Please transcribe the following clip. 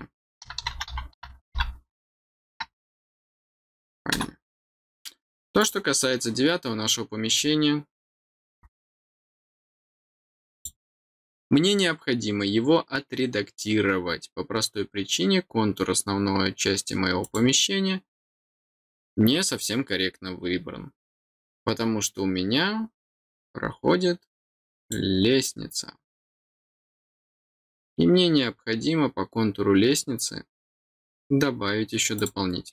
Правильно. То, что касается 9-го нашего помещения, мне необходимо его отредактировать по простой причине. Контур основной части моего помещения не совсем корректно выбран, потому что у меня проходит лестница. И мне необходимо по контуру лестницы добавить еще дополнительно.